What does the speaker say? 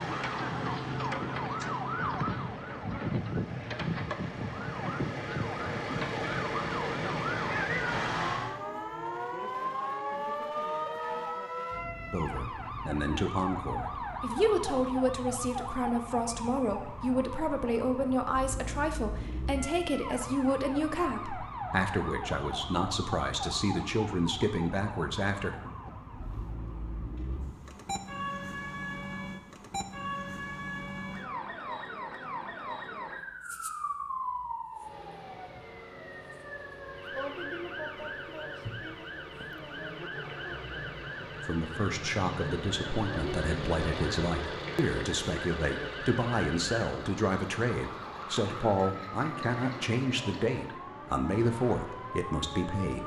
Over, and then to Encore. If you were told you were to receive the Crown of Frost tomorrow, you would probably open your eyes a trifle and take it as you would a new cap. After which I was not surprised to see the children skipping backwards after. From the first shock of the disappointment that had blighted his life, here to speculate, to buy and sell, to drive a trade, said Paul, I cannot change the date. On May the 4th, it must be paid.